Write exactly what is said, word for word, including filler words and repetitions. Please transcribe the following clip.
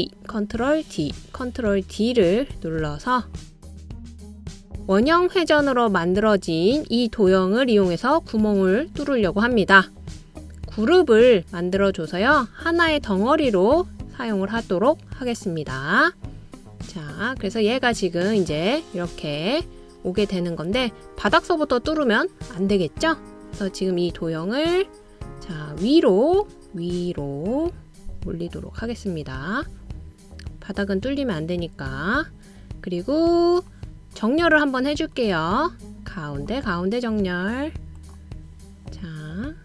컨트롤 D, 컨트롤 D를 눌러서 원형 회전으로 만들어진 이 도형을 이용해서 구멍을 뚫으려고 합니다. 그룹을 만들어줘서요, 하나의 덩어리로 사용을 하도록 하겠습니다. 자, 그래서 얘가 지금 이제 이렇게 오게 되는 건데 바닥서부터 뚫으면 안 되겠죠? 그래서 지금 이 도형을 자, 위로 위로 올리도록 하겠습니다. 바닥은 뚫리면 안 되니까. 그리고 정렬을 한번 해줄게요. 가운데 가운데 정렬. 자,